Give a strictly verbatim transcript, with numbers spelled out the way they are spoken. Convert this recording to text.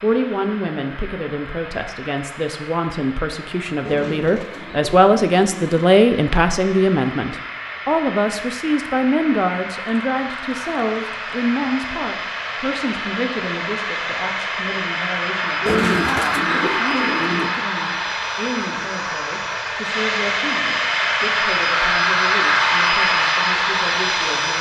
forty-one women picketed in protest against this wanton persecution of their leader, as well as against the delay in passing the amendment. All of us were seized by men guards and dragged to cells in Men's Park. Persons convicted in the district for acts committed in violation of rules and laws in the territory to serve their terms, dictated upon the release in the presence of Mister W.